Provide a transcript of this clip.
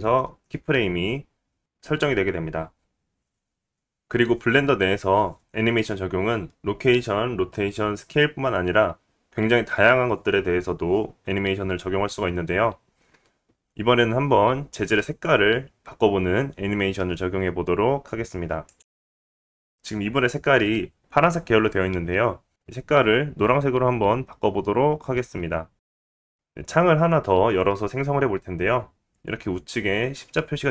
그래서 키프레임이 설정이 되게 됩니다. 그리고 블렌더 내에서 애니메이션 적용은 로케이션, 로테이션, 스케일 뿐만 아니라 굉장히 다양한 것들에 대해서도 애니메이션을 적용할 수가 있는데요. 이번에는 한번 재질의 색깔을 바꿔보는 애니메이션을 적용해 보도록 하겠습니다. 지금 이번에 색깔이 파란색 계열로 되어 있는데요. 이 색깔을 노란색으로 한번 바꿔보도록 하겠습니다. 창을 하나 더 열어서 생성을 해 볼 텐데요. 이렇게 우측에 십자 표시가